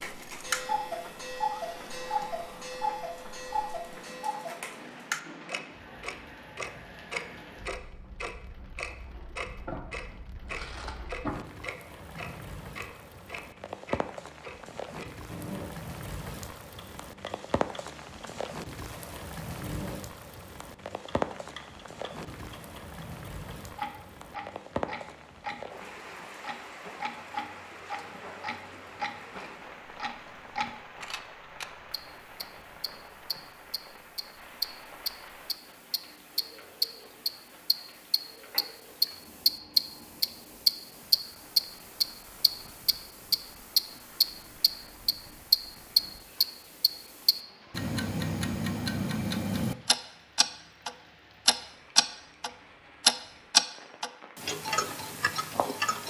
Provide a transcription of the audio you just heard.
(no speech)